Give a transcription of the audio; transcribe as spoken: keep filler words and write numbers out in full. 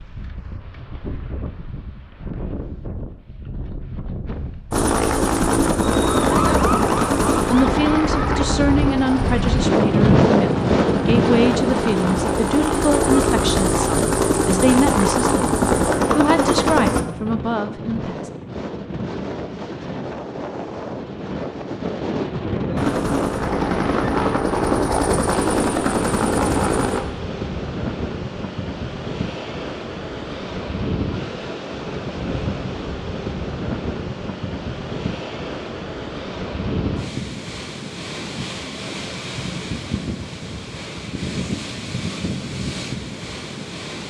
And the feelings of the discerning and unprejudiced reader of the myth gave way to the feelings of the dutiful and affectionate son as they met Missus Hope, who had described them from above in the past.